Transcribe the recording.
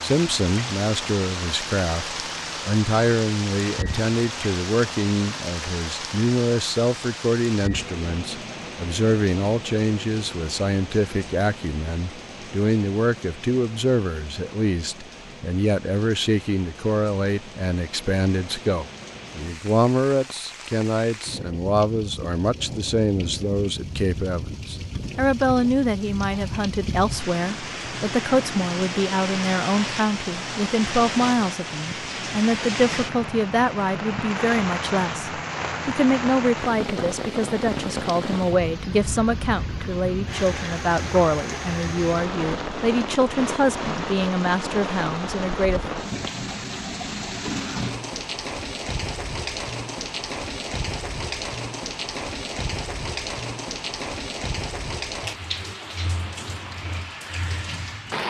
Simpson, master of his craft, untiringly attended to the working of his numerous self-recording instruments, observing all changes with scientific acumen, doing the work of 2 observers at least, and yet ever seeking to correlate and expand its scope. The agglomerates, kenytes, and lavas are much the same as those at Cape Evans. Arabella knew that he might have hunted elsewhere, that the Cottesmore would be out in their own county, within 12 miles of them, and that the difficulty of that ride would be very much less. He could make no reply to this because the Duchess called him away to give some account to Lady Chiltern about Goarly and the URU, Lady Chiltern's husband being a master of hounds and a great authority.